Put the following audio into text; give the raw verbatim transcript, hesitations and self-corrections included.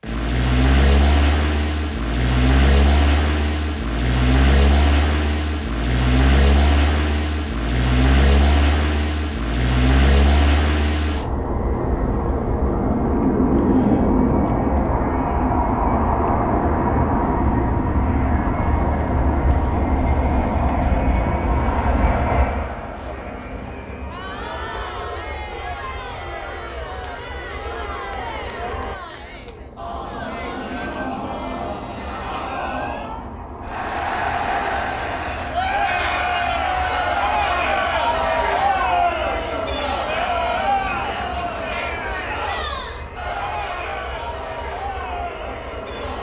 (no speech)